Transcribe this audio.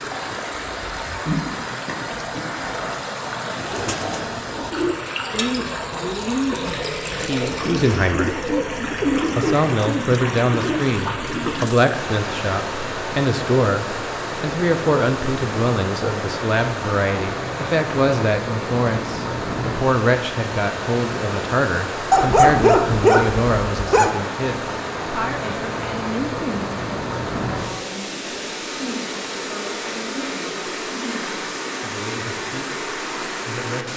See Gusenheimer, a sawmill further down the stream, a blacksmith shop, and a store, and 3 or 4 unpainted dwellings of the slab variety. The fact was that in Florence the poor wretch had got hold of a Tartar, compared with whom Leonora was a second kid. Our efforts had an influence upon such a mind. He has developed a religion. Indeed. The age of peace, is it rich